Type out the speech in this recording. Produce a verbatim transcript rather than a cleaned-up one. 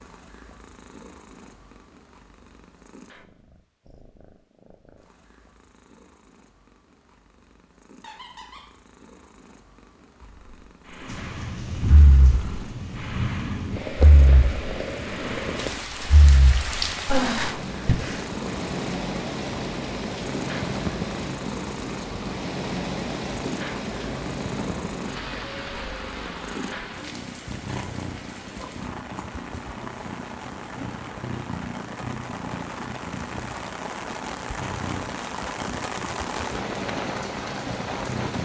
(no speech)